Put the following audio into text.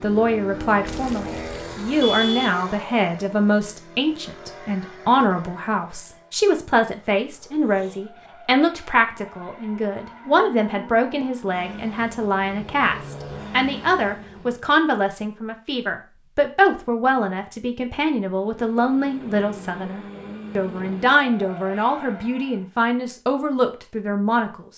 The lawyer replied formally, "You are now the head of a most ancient and honorable house." She was pleasant-faced and rosy, and looked practical and good. One of them had broken his leg and had to lie in a cast, and the other was convalescing from a fever, but both were well enough to be companionable with the lonely little Southerner. "Over and dined over in all her beauty and fineness, overlooked through their monocles,"